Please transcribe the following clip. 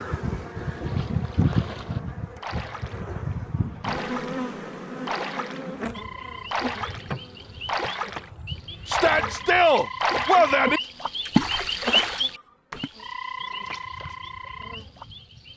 Stand still! Well then...